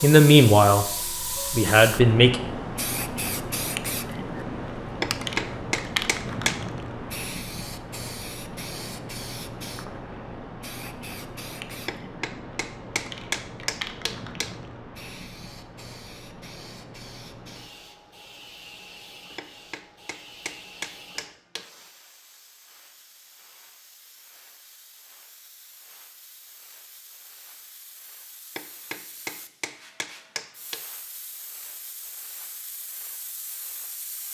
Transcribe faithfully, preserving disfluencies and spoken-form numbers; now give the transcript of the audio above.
In the meanwhile, we had been making...